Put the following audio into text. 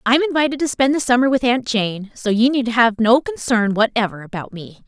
I'm invited to spend the summer with Aunt Jane, so you need to have no concern whatever about me.